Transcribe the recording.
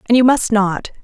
And you must not,